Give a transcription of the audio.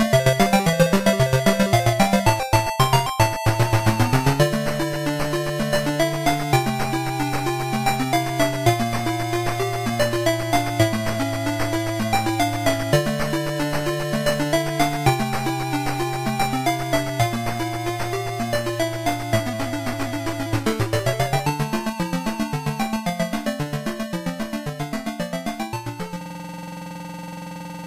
(no speech)